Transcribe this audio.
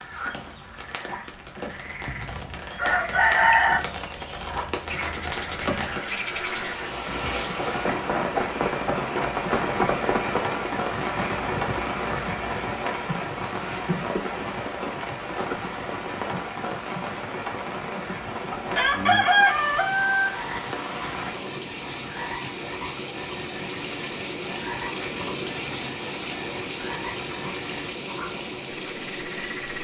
(no speech)